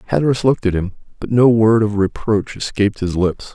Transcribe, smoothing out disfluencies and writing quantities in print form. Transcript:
Hatteras looked at him, but no word of reproach escaped his lips.